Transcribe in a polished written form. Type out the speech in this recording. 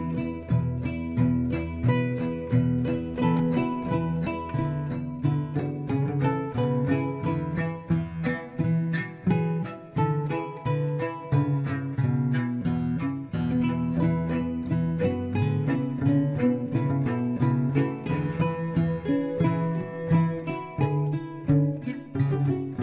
(no speech)